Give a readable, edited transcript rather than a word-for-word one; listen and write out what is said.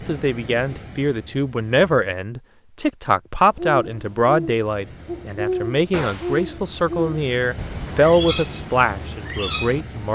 As they began to fear the tube would never end, Tick-Tock popped out into broad daylight, and after making a graceful circle in the air, fell with a splash into a great